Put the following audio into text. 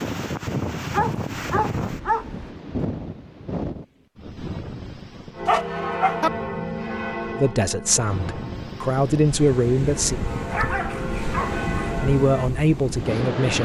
The desert sand, crowded into a room that seemed, and he were unable to gain admission.